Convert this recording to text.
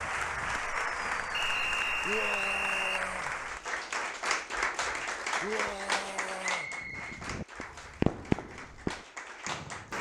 (no speech)